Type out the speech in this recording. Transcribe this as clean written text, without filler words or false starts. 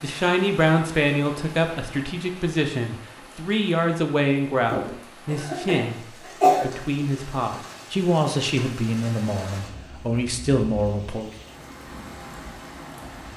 The shiny brown spaniel took up a strategic position 3 yards away and growled, his chin between his paws. She was as she had been in the morning, only still more repulsive.